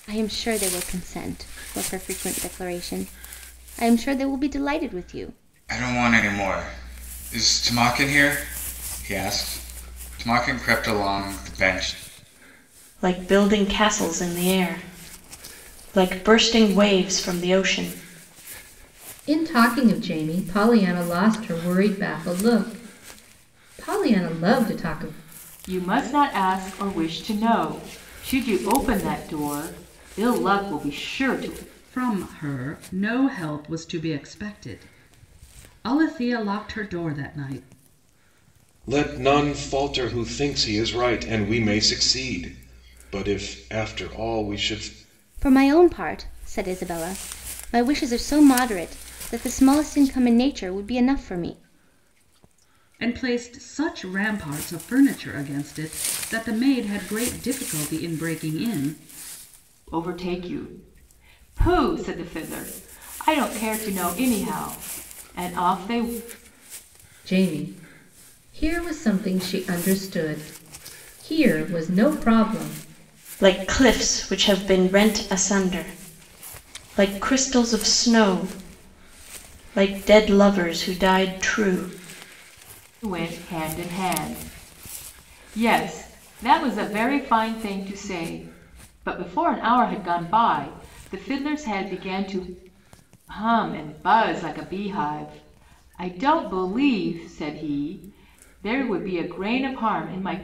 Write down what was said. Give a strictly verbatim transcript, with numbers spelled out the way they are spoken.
I am sure they will consent, was her frequent declaration. I am sure they will be delighted with you. I don't want any more. Is Tamakin here? He asked. Tamakin crept along the bench. Like building castles in the air. Like bursting waves from the ocean. In talking of Jamie, Pollyanna lost her worried, baffled look. Pollyanna loved to talk of... You must not ask or wish to know. Should you open that door, ill luck will be sure to... From her, no help was to be expected. Alethea locked her door that night. Let none falter who thinks he is right, and we may succeed. But if, after all, we should... For my own part, said Isabella, my wishes are so moderate that the smallest income in nature would be enough for me. And placed such ramparts of furniture against it that the maid had great difficulty in breaking in. Overtake you. Pooh, said the fiddler. I don't care to know anyhow. And off they... Jamie. Here was something she understood. Here was no problem. Like cliffs which have been rent asunder. Like crystals of snow. Like dead lovers who died true. Went hand in hand. Yes, that was a very fine thing to say. But before an hour had gone by, the fiddler's head began to hum and buzz like a beehive. I don't believe, said he, there would be a grain of harm in my